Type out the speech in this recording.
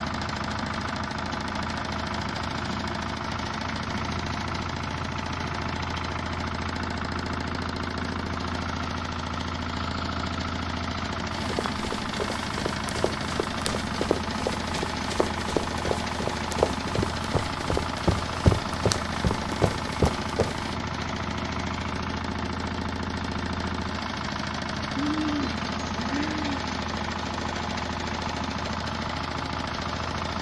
(no speech)